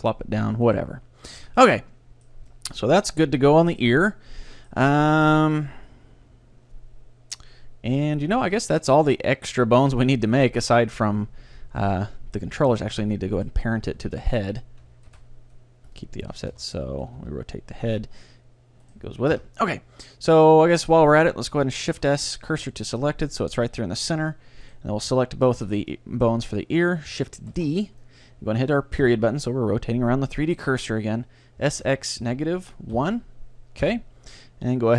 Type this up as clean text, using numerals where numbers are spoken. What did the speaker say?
plop it down, whatever. Okay, so that's good to go on the ear. And you know, I guess that's all the extra bones we need to make, aside from the controllers. Actually need to go ahead and parent it to the head. Keep the offset, so we rotate the head. It goes with it. Okay, so I guess while we're at it, let's go ahead and Shift S, cursor to selected, so it's right there in the center. And we'll select both of the bones for the ear. Shift D. Go ahead and hit our period button, so we're rotating around the 3D cursor again. SX -1. Okay, and go ahead